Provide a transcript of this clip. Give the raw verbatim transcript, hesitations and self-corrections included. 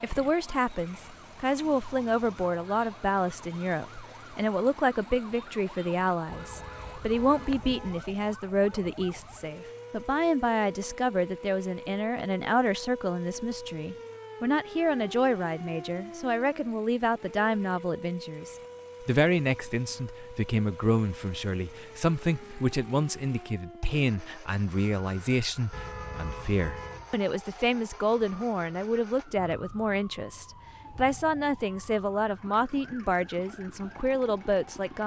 If the worst happens, Kaiser will fling overboard a lot of ballast in Europe, and it will look like a big victory for the Allies. But he won't be beaten if he has the road to the east safe. But by and by I discovered that there was an inner and an outer circle in this mystery. We're not here on a joy ride, Major, so I reckon we'll leave out the dime novel adventures. The very next instant there came a groan from Shirley, something which at once indicated pain and realization and fear. When it was the famous Golden Horn, I would have looked at it with more interest. But I saw nothing save a lot of moth-eaten barges and some queer little boats like